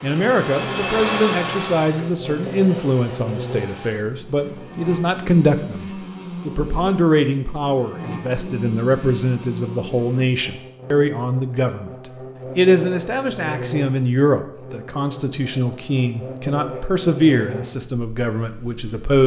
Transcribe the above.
In America, the president exercises a certain influence on state affairs, but he does not conduct them. The preponderating power is vested in the representatives of the whole nation, carry on the government. It is an established axiom in Europe that a constitutional king cannot persevere in a system of government which is opposed